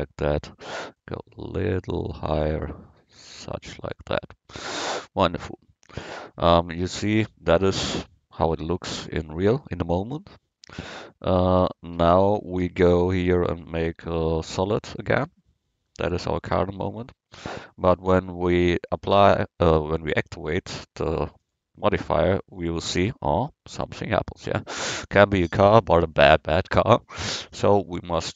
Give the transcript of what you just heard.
like that. Go a little higher, such like that. Wonderful. You see that is how it looks in the moment. Now we go here and make a solid again. That is our current moment. But when we activate the modifier, we will see, oh, something happens. Yeah, can be a car, but a bad car. So we must